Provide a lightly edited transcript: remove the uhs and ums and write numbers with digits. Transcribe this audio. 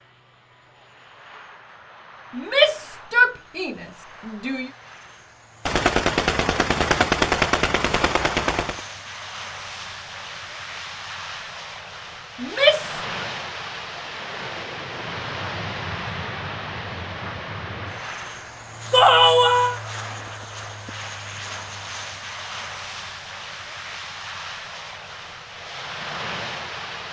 Mr. Penis, do you...